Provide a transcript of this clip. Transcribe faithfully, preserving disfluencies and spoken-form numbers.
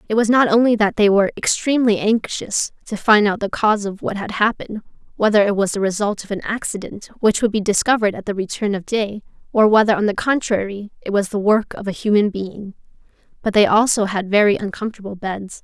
It was not only that they were extremely anxious to find out the cause of what had happened, whether it was the result of an accident which would be discovered at the return of day, or whether, on the contrary, it was the work of a human being. But they also had very uncomfortable beds.